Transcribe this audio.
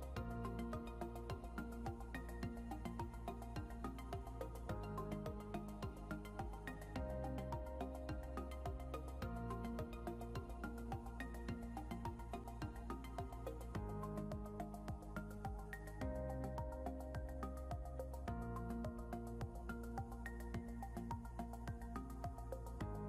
(no speech)